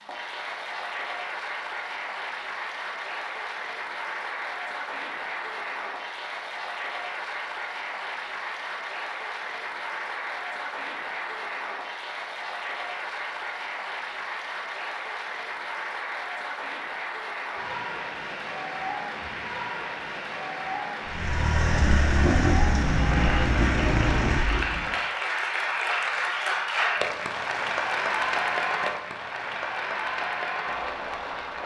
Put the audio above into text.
(no speech)